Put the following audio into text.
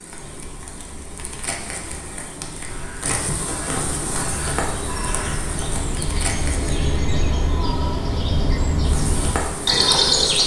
(no speech)